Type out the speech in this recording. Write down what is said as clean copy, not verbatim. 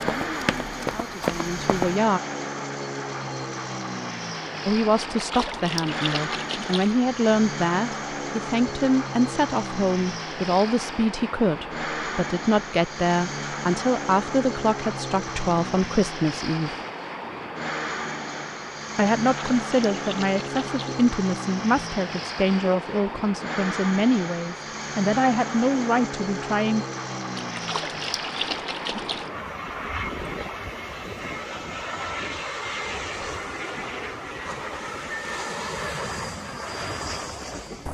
Into the yard. He was to stop the handmill, and when he had learned that, he thanked him and set off home with all the speed he could, but did not get there until after the clock had struck 12 on Christmas Eve. I had not considered that my excessive intimacy must have its danger of ill consequence in many ways, and that I had no right to be trying